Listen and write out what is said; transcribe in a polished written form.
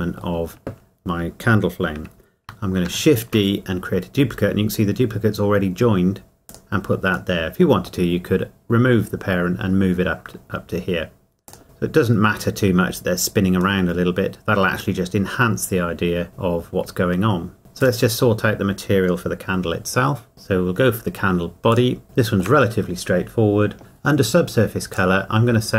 of my candle flame. I'm going to Shift D and create a duplicate, and you can see the duplicate's already joined, and put that there. If you wanted to, you could remove the parent and move it up to here. So it doesn't matter too much that they're spinning around a little bit. That'll actually just enhance the idea of what's going on. So let's just sort out the material for the candle itself. So we'll go for the candle body. This one's relatively straightforward. Under subsurface color, I'm going to set